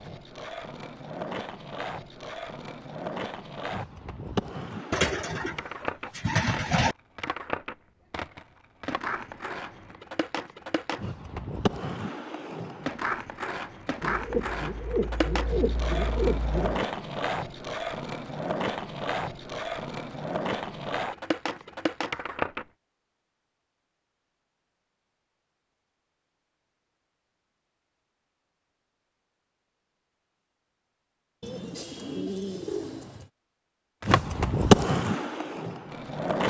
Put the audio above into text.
(no speech)